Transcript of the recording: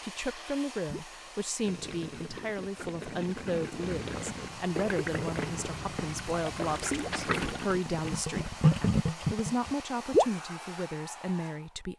He took from the room, which seemed to be entirely full of unclothed limbs, and redder than one of Mr. Hopkins' boiled lobsters, hurried down the street. There was not much opportunity for Withers and Mary to be